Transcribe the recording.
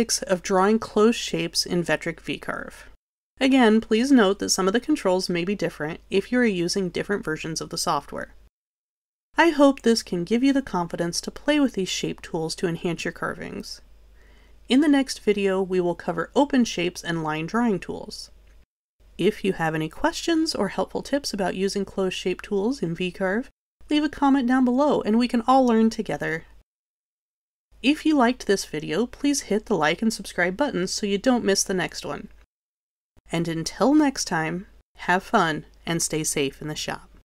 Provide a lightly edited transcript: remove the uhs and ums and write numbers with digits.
of drawing closed shapes in Vectric vCarve. Again, please note that some of the controls may be different if you are using different versions of the software. I hope this can give you the confidence to play with these shape tools to enhance your carvings. In the next video, we will cover OpenShapes and line drawing tools. If you have any questions or helpful tips about using closed shape tools in vCarve, leave a comment down below and we can all learn together. If you liked this video, please hit the like and subscribe buttons so you don't miss the next one. And until next time, have fun and stay safe in the shop.